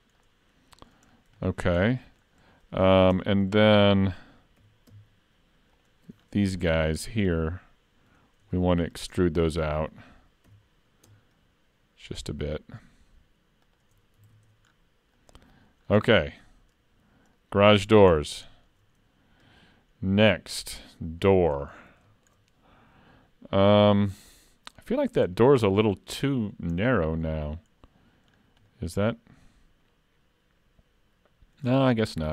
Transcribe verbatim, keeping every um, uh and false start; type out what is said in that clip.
Okay. Um, and then these guys here, we want to extrude those out just a bit. Okay. Garage doors. Next, door. Um, I feel like that door is a little too narrow now. Is that? No, I guess not.